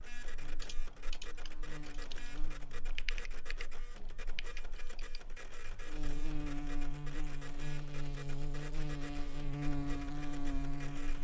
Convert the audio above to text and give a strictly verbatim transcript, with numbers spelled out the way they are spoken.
(no speech)